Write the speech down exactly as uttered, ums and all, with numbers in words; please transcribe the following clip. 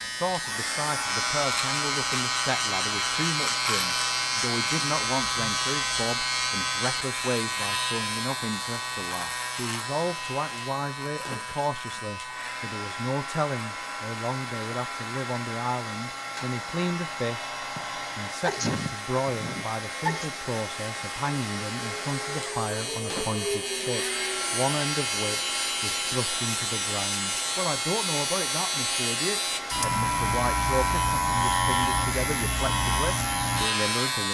thought of the sight of the pearl tangled up in the step-ladder was too much for him, though he did not want to encourage Bob in his reckless ways by showing enough interest to laugh. He resolved to act wisely and cautiously, for there was no telling how long they would have to live on the island. Then he cleaned the fish and set them to broil by the simple process of hanging them in front of the fire on a pointed stick, one end of which was thrust into the ground. "Well, I don't know about that, Mister Idiot," said Mister White Chalker, tapping his fingers together reflectively.